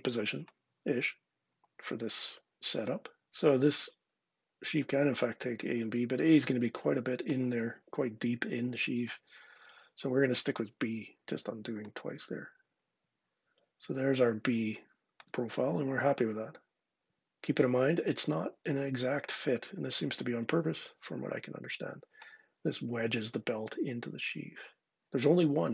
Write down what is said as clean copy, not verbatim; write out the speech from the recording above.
position-ish for this setup. So this sheaf can in fact take A and B, but A is going to be quite a bit in there, quite deep in the sheaf. So we're going to stick with B, just undoing twice there. So there's our B profile, and we're happy with that. Keep it in mind, it's not an exact fit, and this seems to be on purpose from what I can understand. This wedges the belt into the sheaf. There's only one.